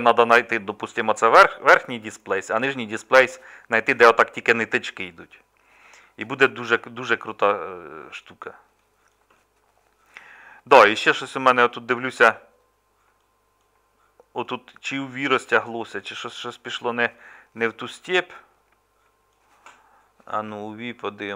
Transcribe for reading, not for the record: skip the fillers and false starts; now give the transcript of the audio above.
Треба знайти, допустимо, це верхній дисплейс, а нижній дисплейс знайти, де отак тільки ниточки йдуть. І буде дуже крута штука. Да, і ще щось у мене, отут дивлюся, отут чи UV розтяглося, чи щось пішло не в ту степь. А ну, UV подивимо.